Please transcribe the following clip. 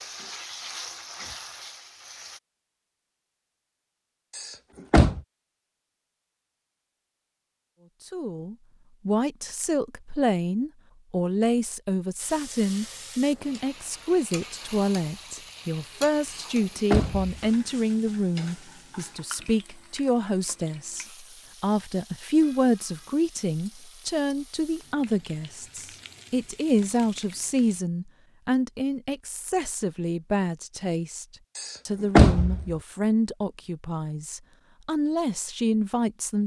2. White silk plain or lace over satin make an exquisite toilette. Your first duty upon entering the room is to speak to your hostess. After a few words of greeting, turn to the other guests. It is out of season and in excessively bad taste to the room your friend occupies, unless she invites them